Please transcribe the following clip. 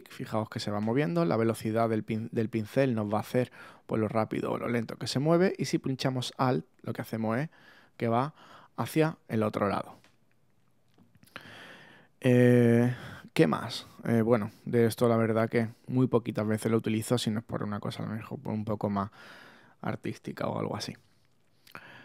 Fijaos que se va moviendo, la velocidad del pincel nos va a hacer pues, lo rápido o lo lento que se mueve, y si pinchamos Alt, lo que hacemos es que va hacia el otro lado. ¿Qué más? Bueno, de esto la verdad que muy poquitas veces lo utilizo, si no es por una cosa a lo mejor un poco más artística o algo así.